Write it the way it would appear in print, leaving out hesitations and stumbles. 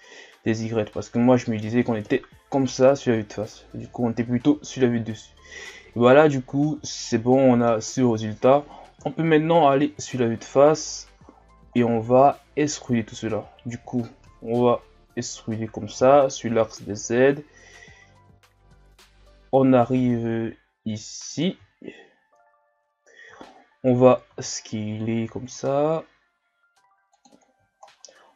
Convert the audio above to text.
des Y, parce que moi je me disais qu'on était comme ça sur la vue de face, du coup on était plutôt sur la vue de dessus. Et voilà, du coup c'est bon, on a ce résultat. On peut maintenant aller sur la vue de face et on va extruder tout cela. Du coup on va extruder comme ça sur l'axe des Z. On arrive ici, on va scaler comme ça,